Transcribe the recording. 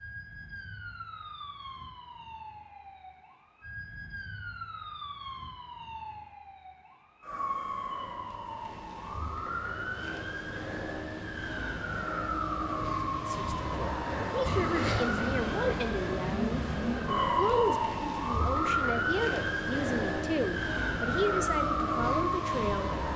This river begins near one end of the island and flows into the ocean at the other, using it too. But he decided to follow the trail